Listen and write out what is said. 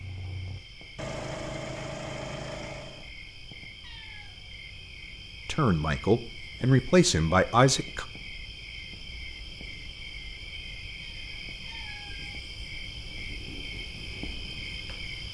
Turn Michael and replace him by Isaac.